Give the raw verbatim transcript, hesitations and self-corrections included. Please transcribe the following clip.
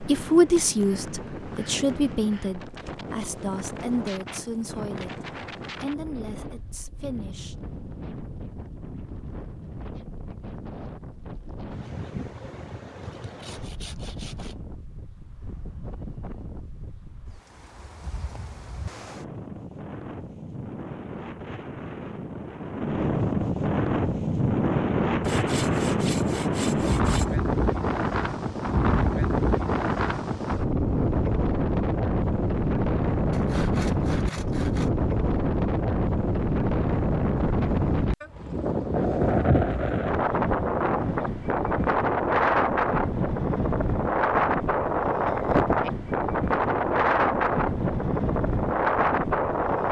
If wood is used, it should be painted, as dust and dirt soon soil it, and unless it's finished,